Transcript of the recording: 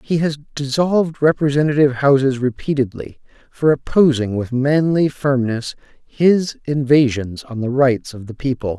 He has dissolved representative houses repeatedly for opposing with manly firmness his invasions on the rights of the people.